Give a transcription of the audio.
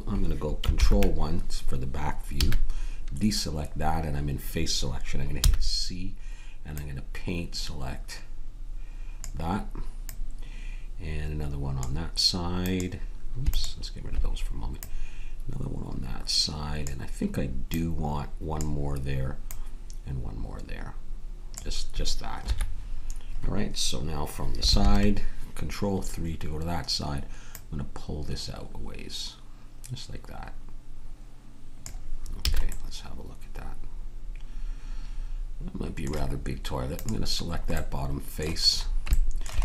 I'm going to go Control 1 for the back view, deselect that, and I'm in face selection. I'm going to hit C, and I'm going to paint select that, and another one on that side. Oops, let's get rid of those for a moment. Another one on that side, and I think I do want one more there and one more there. Just that. All right, so now from the side, Control 3 to go to that side. I'm going to pull this out a ways, just like that. Okay, let's have a look at that. That might be a rather big toilet. I'm going to select that bottom face.